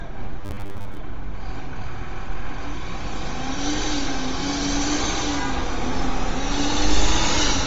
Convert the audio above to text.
(no speech)